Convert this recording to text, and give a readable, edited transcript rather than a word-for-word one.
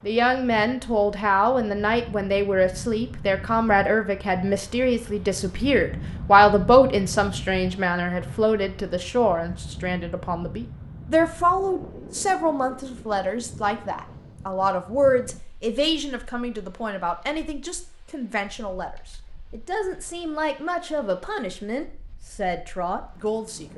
The young men told how, in the night when they were asleep, their comrade Ervik had mysteriously disappeared, while the boat in some strange manner had floated to the shore and stranded upon the beach. There followed several months of letters like that. A lot of words, evasion of coming to the point about anything, just conventional letters. "It doesn't seem like much of a punishment," said Trot, Goldseeker.